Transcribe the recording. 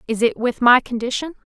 Is it with my condition?